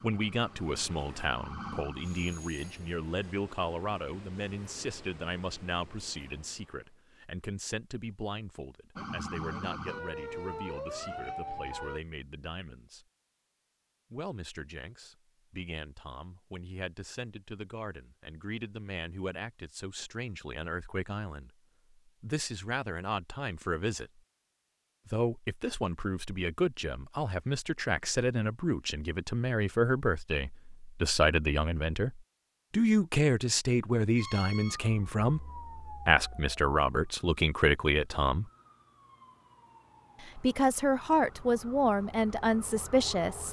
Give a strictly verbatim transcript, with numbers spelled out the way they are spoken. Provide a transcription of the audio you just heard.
When we got to a small town called Indian Ridge near Leadville, Colorado, the men insisted that I must now proceed in secret and consent to be blindfolded, as they were not yet ready to reveal the secret of the place where they made the diamonds. "Well, Mister Jenks," began Tom, when he had descended to the garden and greeted the man who had acted so strangely on Earthquake Island, "this is rather an odd time for a visit. Though, if this one proves to be a good gem, I'll have Mister Track set it in a brooch and give it to Mary for her birthday," decided the young inventor. "Do you care to state where these diamonds came from?" asked Mister Roberts, looking critically at Tom. "Because her heart was warm and unsuspicious,"